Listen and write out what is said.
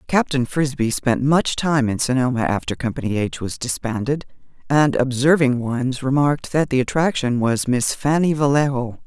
Captain Frisbee spent much time in Sonoma after Company H was disbanded, and observing ones remarked that the attraction was Miss Fanny Vallejo,